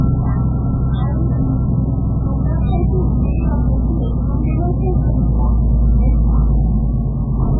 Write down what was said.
(no speech)